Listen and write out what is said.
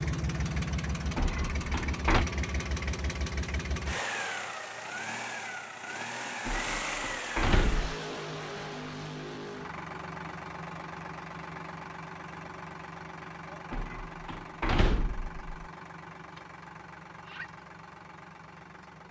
(no speech)